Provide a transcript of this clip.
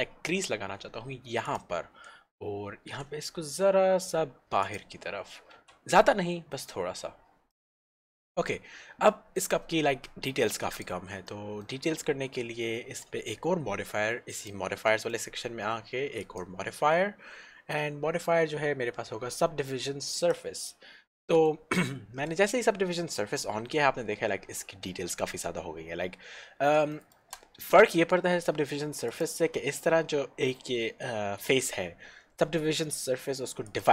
एक क्रीज लगाना चाहता हूँ यहाँ पर, और यहाँ पे इसको ज़रा सा बाहर की तरफ, ज़्यादा नहीं बस थोड़ा सा। ओके, अब इसका आपकी डिटेल्स काफ़ी कम है, तो डिटेल्स करने के लिए इस पर एक और मॉडिफायर, इसी मॉडिफायर्स वाले सेक्शन में आके एक और मॉडिफायर, एंड मॉडिफायर जो है मेरे पास होगा सब डिविजन सरफेस। तो मैंने जैसे ही सब डिविजन सरफेस ऑन किया है, आपने देखा है इसकी डिटेल्स काफ़ी ज़्यादा हो गई है। फ़र्क ये पड़ता है सब डिविजन सरफेस से कि इस तरह जो एक ये फेस है सब डिविजन सरफेस उसको डिवाइड